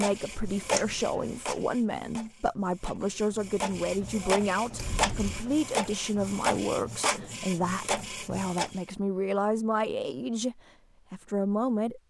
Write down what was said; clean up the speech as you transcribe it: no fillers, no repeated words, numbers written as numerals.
make a pretty fair showing for one man, but my publishers are getting ready to bring out a complete edition of my works, and that makes me realize my age. After a moment,